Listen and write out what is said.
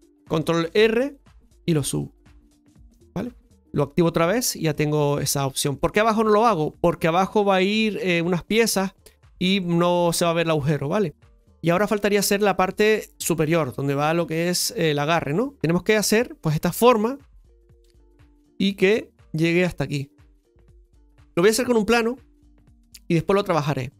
Control R y lo subo. ¿Vale? Lo activo otra vez y ya tengo esa opción. ¿Por qué abajo no lo hago? Porque abajo va a ir unas piezas y no se va a ver el agujero, ¿vale? Y ahora faltaría hacer la parte superior, donde va lo que es el agarre, ¿no? Tenemos que hacer pues esta forma y que llegue hasta aquí. Lo voy a hacer con un plano y después lo trabajaré.